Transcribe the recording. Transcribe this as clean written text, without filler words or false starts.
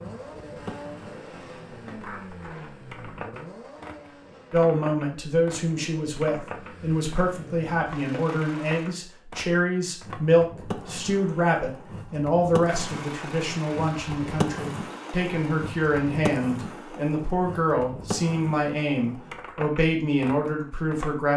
Dull moment to those whom she was with, and was perfectly happy in ordering eggs, cherries, milk, stewed rabbit, and all the rest of the traditional lunch in the country, taking her cure in hand, and the poor girl, seeing my aim, obeyed me in order to prove her gratitude.